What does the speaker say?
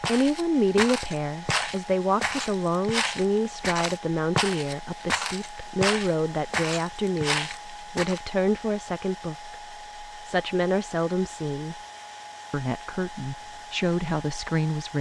Anyone meeting the pair, as they walked with the long, swinging stride of the mountaineer up the steep mill road that gray afternoon, would have turned for a second book. Such men are seldom seen. The curtain showed how the screen was